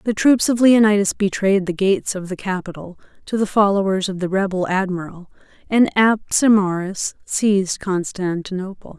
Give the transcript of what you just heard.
The troops of Leonidas betrayed the gates of the capital to the followers of the rebel admiral, and Apsimarus seized Constantinople.